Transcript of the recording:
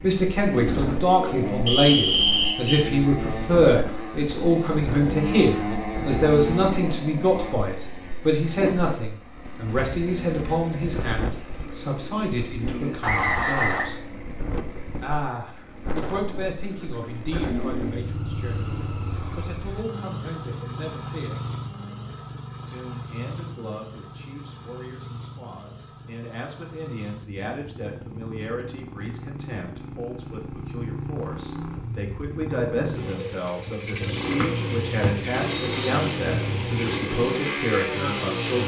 Mr. Kedwick's looked darkly upon the ladies, as if he would prefer its all coming home to him, as there was nothing to be got by it, but he said nothing, and resting his head upon his hand, subsided into a kind of doze. "Ah, it won't bear thinking of, indeed," cried the matrons cheerfully, "but it'll all come home to him, never fear." Soon hand in glove with chiefs, warriors, and squaws, and as with Indians the adage that familiarity breeds contempt holds with peculiar force, they quickly divested themselves of the prestige which had attached at the outset to their supposed character of children